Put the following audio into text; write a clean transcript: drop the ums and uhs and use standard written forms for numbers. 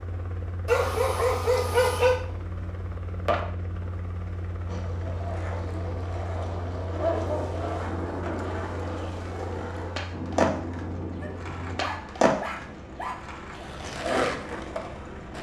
(no speech)